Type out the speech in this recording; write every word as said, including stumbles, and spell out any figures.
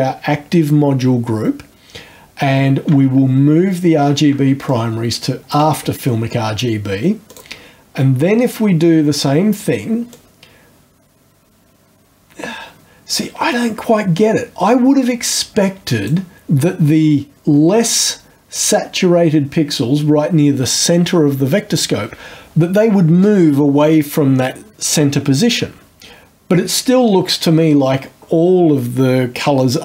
our active module group, and we will move the R G B primaries to after Filmic R G B. And then if we do the same thing, see, I don't quite get it. I would have expected that the less saturated pixels right near the center of the vector scope, that they would move away from that center position. But it still looks to me like all of the colors